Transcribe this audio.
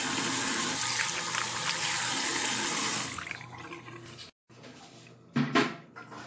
(no speech)